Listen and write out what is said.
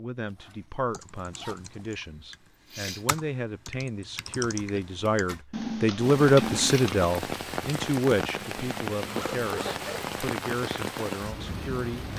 with them to depart upon certain conditions. And when they had obtained the security they desired, they delivered up the citadel, into which the people of Machaerus put a garrison for their own security